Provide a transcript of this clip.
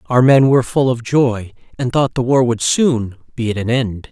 Our men were full of joy and thought the war would soon be at an end.